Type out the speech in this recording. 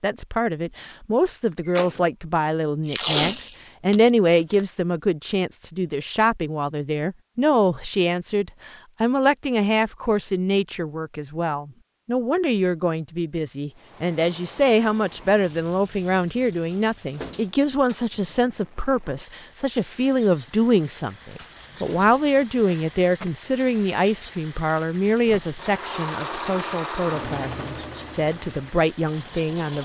That's part of it. Most of the girls like to buy little knickknacks, and anyway it gives them a good chance to do their shopping while they're there. No, she answered, I'm electing a half course in nature work as well. No wonder you're going to be busy, and as you say, how much better than loafing around here doing nothing. It gives one such a sense of purpose, such a feeling of doing something. But while they are doing it, they are considering the ice cream parlor merely as a section of social protoplasm, said to the bright young thing on the